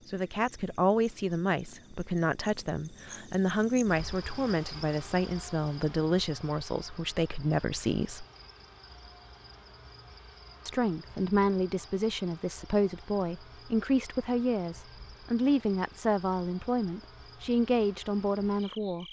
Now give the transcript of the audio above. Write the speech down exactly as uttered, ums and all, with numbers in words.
So the cats could always see the mice, but could not touch them, and the hungry mice were tormented by the sight and smell of the delicious morsels which they could never seize. The strength and manly disposition of this supposed boy increased with her years, and leaving that servile employment, she engaged on board a man of war,